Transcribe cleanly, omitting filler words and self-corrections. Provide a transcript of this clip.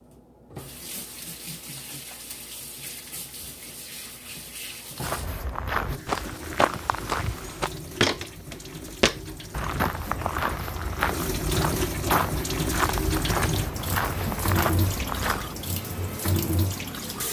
(no speech)